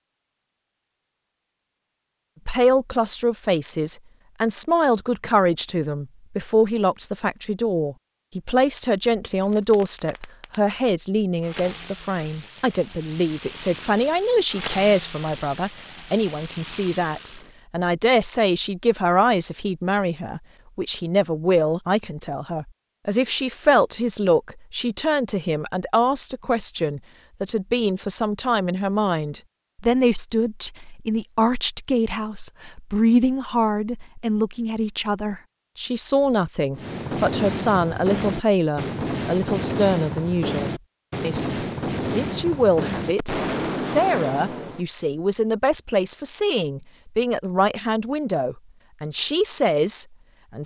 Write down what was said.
A pale cluster of faces, and smiled good courage to them before he locked the factory door. He placed her gently on the doorstep, her head leaning against the frame. "I don't believe it," said Fanny. "I know she cares for my brother. Anyone can see that. And I dare say she'd give her eyes if he'd marry her, which he never will, I can tell her." As if she felt his look, she turned to him and asked a question that had been for some time in her mind. Then they stood in the arched gatehouse, breathing hard and looking at each other. She saw nothing but her son, a little paler, a little sterner than usual. "Miss, since you will have it, Sarah, you see, was in the best place for seeing, being at the right-hand window. And she says," and